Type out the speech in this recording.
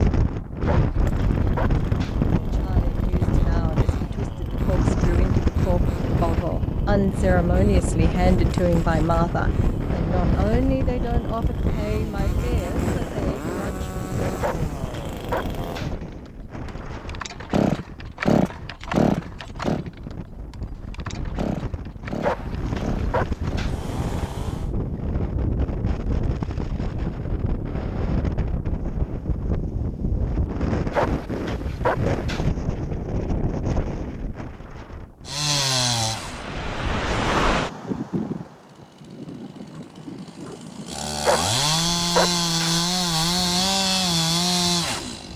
Unceremoniously handed to him by Martha, and not only they don't offer to pay my fares, but they